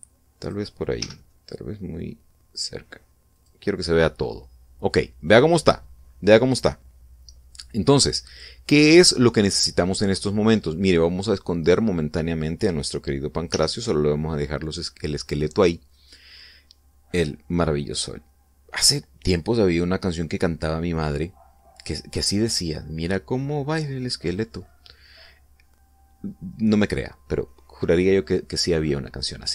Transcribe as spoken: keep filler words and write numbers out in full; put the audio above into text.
Tal vez por ahí. Tal vez muy cerca. Quiero que se vea todo. Ok, vea cómo está. Vea cómo está. Entonces, ¿qué es lo que necesitamos en estos momentos? Mire, vamos a esconder momentáneamente a nuestro querido Pancracio. Solo le vamos a dejar los, el esqueleto ahí. El maravilloso sol. Hace tiempos había una canción que cantaba mi madre. Que, que así decía. Mira cómo baila el esqueleto. No me crea, pero juraría yo que, que sí había una canción así.